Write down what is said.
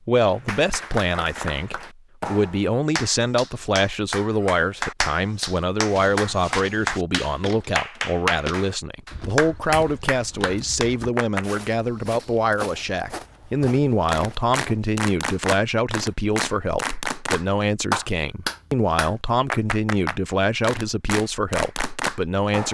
Well, the best plan, I think, would be only to send out the flashes over the wires at times when other wireless operators will be on the lookout, or rather listening. The whole crowd of castaways, save the women, were gathered about the wireless shack. In the meanwhile, Tom continued to flash out his appeals for help, but no answers came.